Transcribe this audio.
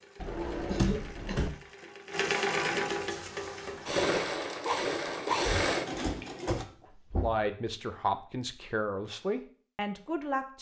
replied Mr. Hopkins carelessly. And good luck